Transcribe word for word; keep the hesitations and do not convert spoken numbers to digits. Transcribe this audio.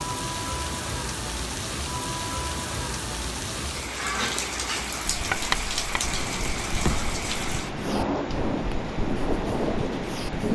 (no speech)